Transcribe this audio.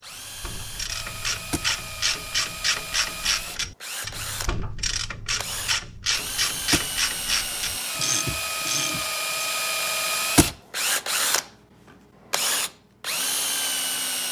(no speech)